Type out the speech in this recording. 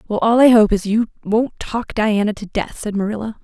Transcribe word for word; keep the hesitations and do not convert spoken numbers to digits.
Well, all I hope is you won't talk Diana to death, said Marilla.